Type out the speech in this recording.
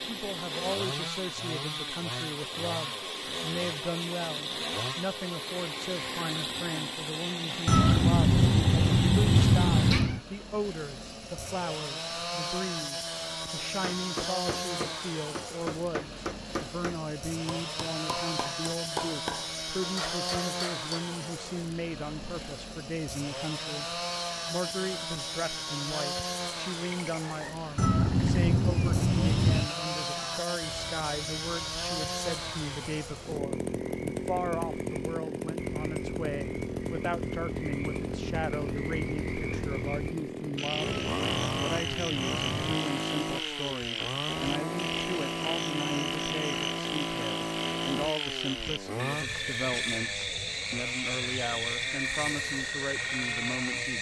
People have always associated the country with love, and they have done well. Nothing affords so fine a friend for the woman whom you love as the blue sky, the odors, the flowers, the breeze, the shining solitude of field or wood. Bernard being on account of the old Duke, Prudence was one of those women who seem made on purpose for days in the country. Marguerite was dressed in white. She leaned on my arm, saying over to me again under the starry sky the words she had said to me the day before, and far off the world went on its way, without darkening with its shadow the radiant picture of our youth and love. What I tell you is a true and simple story, and I leave to it all the naivete of its details, and all the simplicity of its developments at an early hour, and promising to write to me the moment he